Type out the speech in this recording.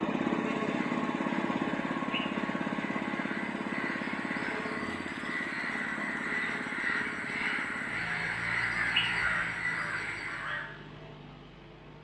(no speech)